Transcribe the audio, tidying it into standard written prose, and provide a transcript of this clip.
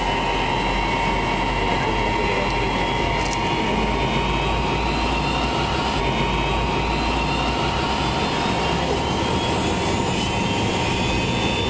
(no speech)